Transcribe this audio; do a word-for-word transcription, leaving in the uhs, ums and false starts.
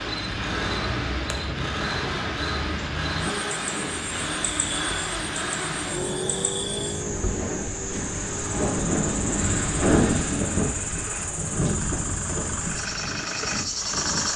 (no speech)